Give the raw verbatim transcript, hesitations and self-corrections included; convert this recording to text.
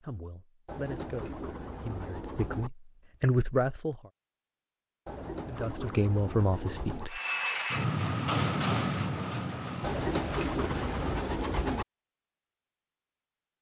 "Come, Will, let us go," he muttered thickly, and with wrathful heart the dust of Gamewell from off his feet.